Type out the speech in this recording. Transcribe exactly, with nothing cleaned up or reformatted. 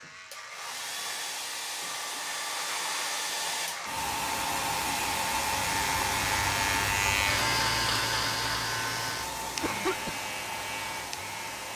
(no speech)